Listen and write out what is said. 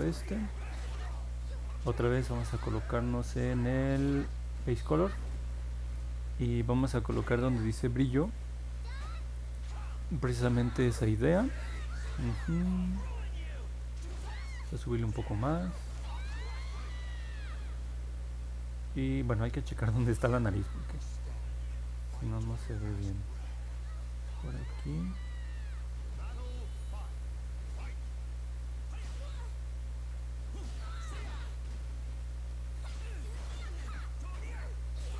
este. Otra vez vamos a colocarnos en el base color y vamos a colocar donde dice brillo precisamente esa idea. Voy a subirle un poco más. Y bueno, hay que checar dónde está la nariz porque si no, no se ve bien. Por aquí.